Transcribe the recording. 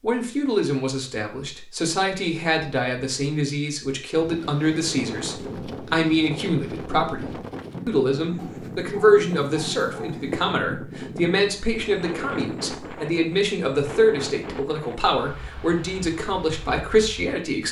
When feudalism was established, society had to die of the same disease which killed it under the Caesars. I mean accumulated property. Feudalism, the conversion of the serf into the commoner, the emancipation of the communes, and the admission of the Third Estate to political power were deeds accomplished by Christianity